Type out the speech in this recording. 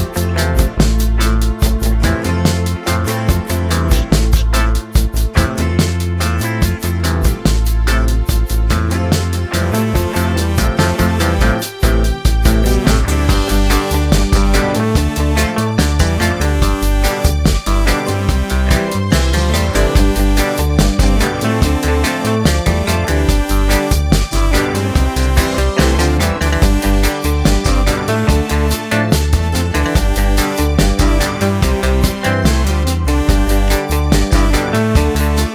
(no speech)